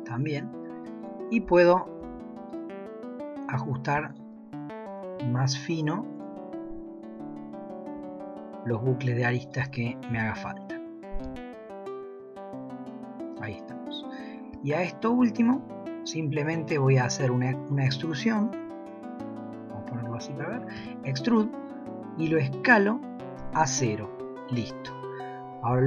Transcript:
también, y puedo ajustar más fino los bucles de aristas que me haga falta. Ahí estamos. Y a esto último simplemente voy a hacer una extrusión. Vamos a ponerlo así para ver. Extrude, y lo escalo a 0. Listo. Ahora